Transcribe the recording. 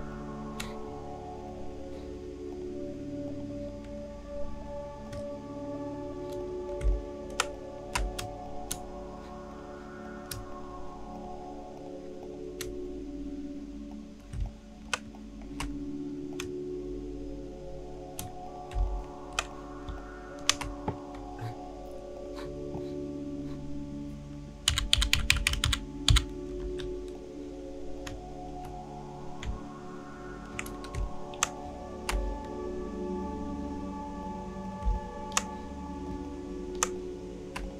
(no speech)